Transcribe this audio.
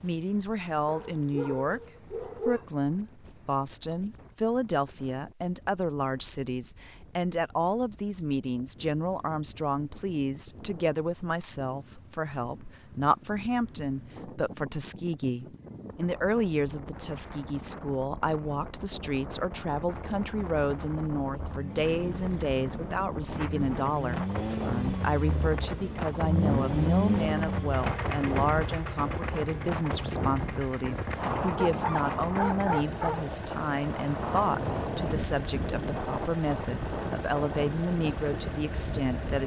Meetings were held in New York, Brooklyn, Boston, Philadelphia, and other large cities, and at all of these meetings General Armstrong pleased, together with myself, for help, not for Hampton, but for Tuskegee. In the early years of the Tuskegee School, I walked the streets or traveled country roads in the North for days and days without receiving $1. Fund I refer to because I know of no man of wealth and large and complicated business responsibilities who gives not only money but his time and thought to the subject of the proper method of elevating the Negro to the extent that